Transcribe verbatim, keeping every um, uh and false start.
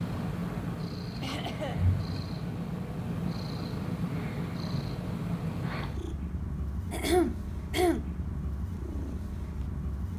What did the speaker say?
(no speech)